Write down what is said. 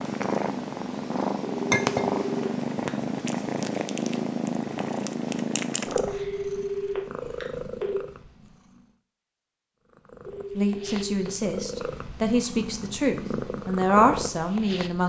Since you insist, that he speaks the truth, and there are some, even among